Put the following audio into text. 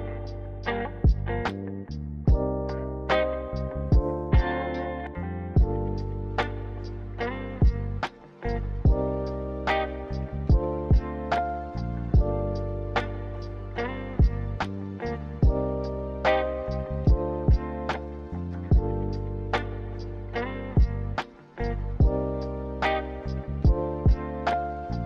(no speech)